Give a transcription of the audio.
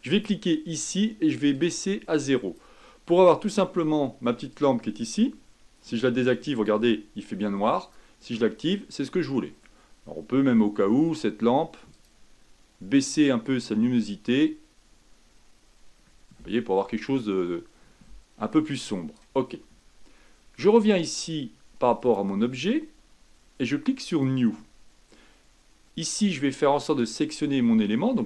Je vais cliquer ici et je vais baisser à 0. Pour avoir tout simplement ma petite lampe qui est ici, si je la désactive, regardez, il fait bien noir. Si je l'active, c'est ce que je voulais. Alors on peut même au cas où, cette lampe, baisser un peu sa luminosité. Vous voyez, pour avoir quelque chose un peu plus sombre. Ok. Je reviens ici par rapport à mon objet et je clique sur New. Ici, je vais faire en sorte de sélectionner mon élément. Donc